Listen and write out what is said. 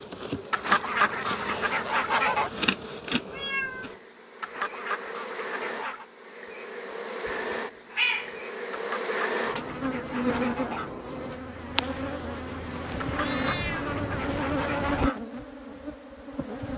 (no speech)